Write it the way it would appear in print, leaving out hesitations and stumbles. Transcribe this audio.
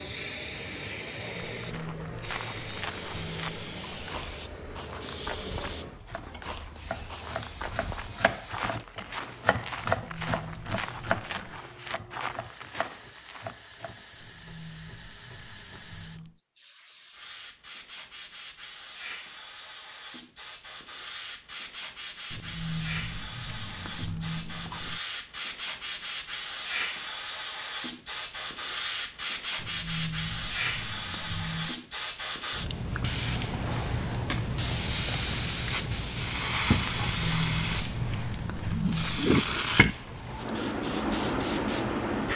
(no speech)